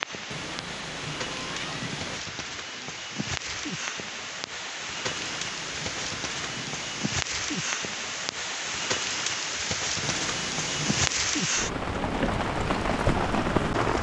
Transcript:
(no speech)